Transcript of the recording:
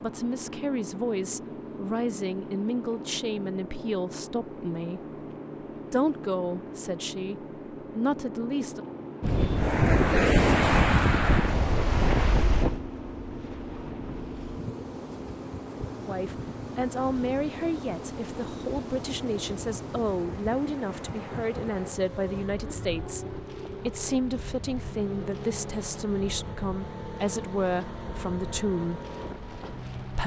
but Miss Carey's voice, rising in mingled shame and appeal, stopped me. "Don't go," said she. "Not at least—" wife, and I'll marry her yet if the whole British nation says "oh" loud enough to be heard and answered by the United States. It seemed a fitting thing that this testimony should come, as it were, from the tomb.